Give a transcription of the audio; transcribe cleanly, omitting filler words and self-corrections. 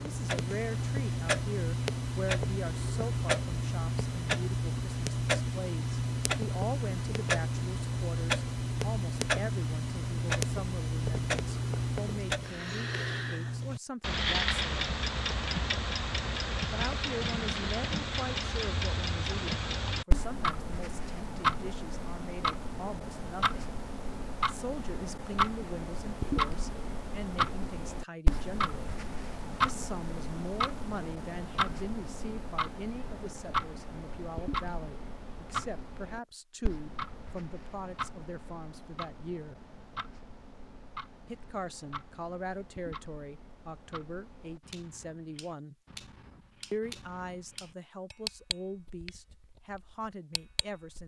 This is a rare treat out here where we are so far from shops and beautiful Christmas displays. We all went to the bachelor's quarters, almost everyone taking over some little remembrance, homemade candy, cakes, or something of that sort. But out here one is never quite sure of what one is eating, for sometimes the most tempting dishes are made of almost nothing. A soldier is cleaning the windows and floors and making things tidy generally. This sum was more money than had been received by any of the settlers in the Puyallup Valley, except perhaps 2 from the products of their farms for that year. Kit Carson, Colorado Territory, October 1871. The weary eyes of the helpless old beast have haunted me ever since